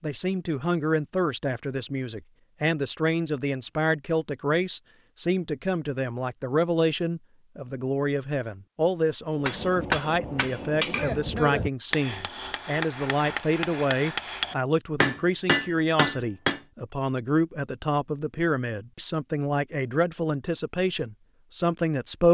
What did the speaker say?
They seemed to hunger and thirst after this music, and the strains of the inspired Celtic race seemed to come to them like the revelation of the glory of heaven. All this only served to heighten the effect of this striking scene, and as the light faded away, I looked with increasing curiosity upon the group at the top of the pyramid. Something like a dreadful anticipation, something that spoke